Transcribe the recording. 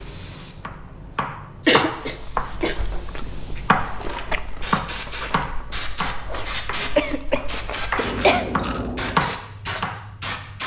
(no speech)